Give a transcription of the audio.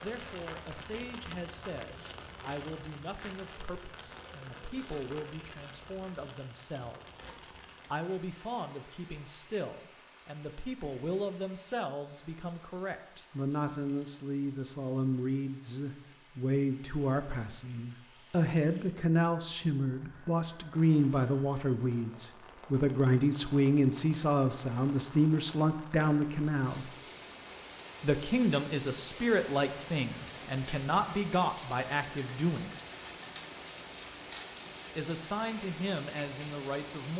Therefore a sage has said, I will do nothing of purpose, and the people will be transformed of themselves. I will be fond of keeping still, and the people will of themselves become correct. Monotonously the solemn reeds waved to our passing. Ahead the canal shimmered, blotched green by the water weeds. With a grinding swing and seesaw of sound, the steamer slunk down the canal. The kingdom is a spirit-like thing, and cannot be got by active doing. Is assigned to him as in the rights of